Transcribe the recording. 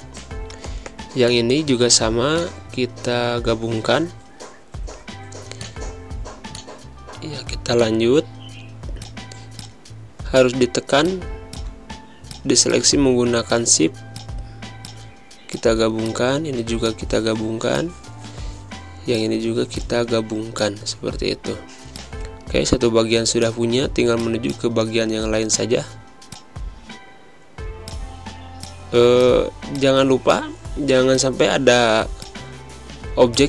Yang ini juga sama, kita gabungkan. Ya, kita lanjut. Harus ditekan, diseleksi menggunakan shift. Kita gabungkan, ini juga kita gabungkan. Yang ini juga kita gabungkan, seperti itu. Oke, satu bagian sudah punya, tinggal menuju ke bagian yang lain saja. Jangan lupa, jangan sampai ada objek